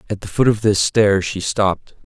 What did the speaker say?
At the foot of this stair she stopped.